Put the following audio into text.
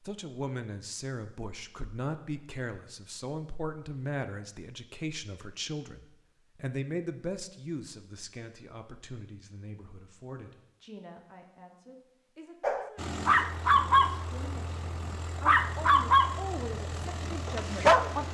Such a woman as Sarah Bush could not be careless of so important a matter as the education of her children, and they made the best use of the scanty opportunities the neighborhood afforded. Gina, I answered, is a always accepted judgment on